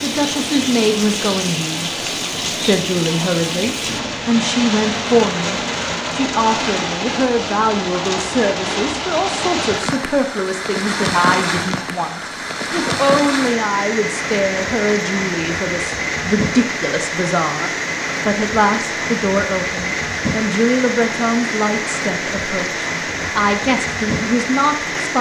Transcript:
"The Duchess's maid was going in," said Julie hurriedly, and she went for me. She offered me her valuable services for all sorts of superfluous things that I didn't want. If only I would spare her Julie for this ridiculous bazaar. But at last the door opened, and Julie Le Breton's light step approached. "I guessed he was not